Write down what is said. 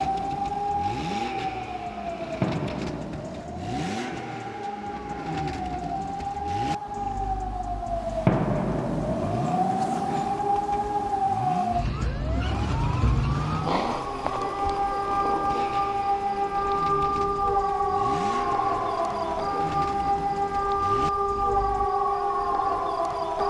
(no speech)